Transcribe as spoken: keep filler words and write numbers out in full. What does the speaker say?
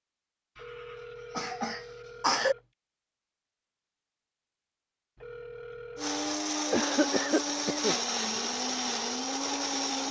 (no speech)